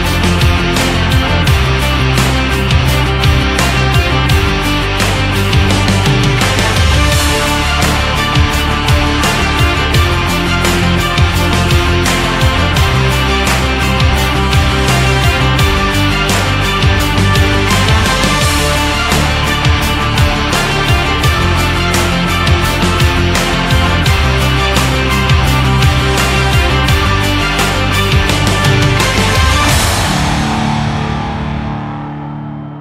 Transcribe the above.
(no speech)